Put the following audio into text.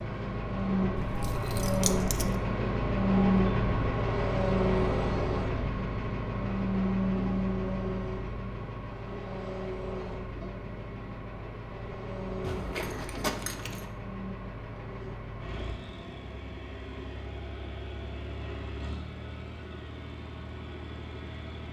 (no speech)